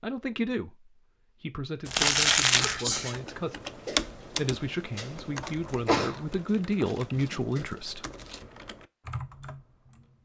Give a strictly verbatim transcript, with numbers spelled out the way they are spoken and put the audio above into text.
I don't think you do. He presented Sylvain to me to our client's cousin, and as we shook hands, we viewed one another with a good deal of mutual interest.